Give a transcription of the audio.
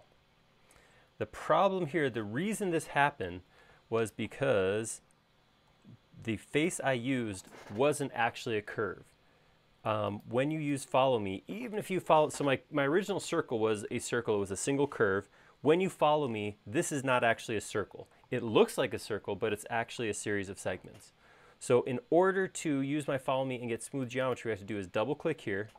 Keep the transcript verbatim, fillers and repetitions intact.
The problem here, the reason this happened was because the face I used wasn't actually a curve. Um, when you use follow me, even if you follow, so my, my original circle was a circle, it was a single curve. When you follow me, this is not actually a circle. It looks like a circle, but it's actually a series of segments. So in order to use my follow me and get smooth geometry, what I have to do is double click here,